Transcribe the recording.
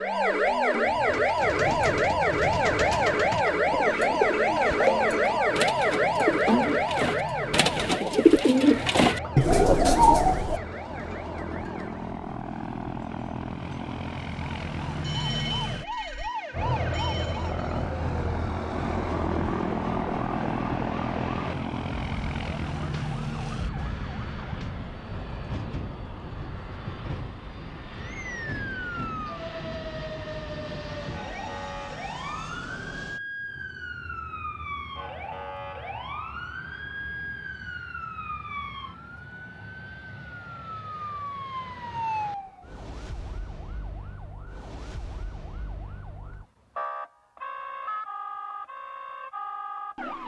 (no speech)